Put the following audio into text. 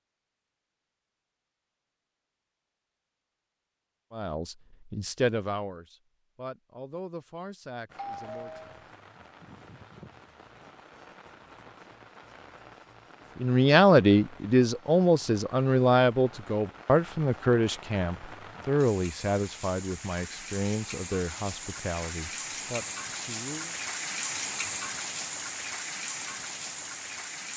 miles instead of hours. But although the Farsakh is a more... In reality, it is almost as unreliable to go. Apart from the Kurdish camp, thoroughly satisfied with my experience of their hospitality. But to you...